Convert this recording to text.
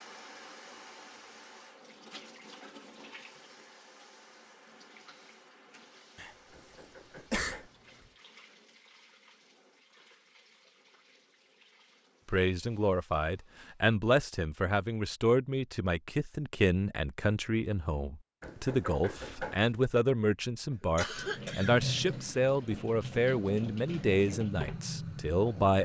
praised and glorified, and blessed him for having restored me to my kith and kin and country and home. To the Gulf, and with other merchants embarked, and our ship sailed before a fair wind many days and nights, till by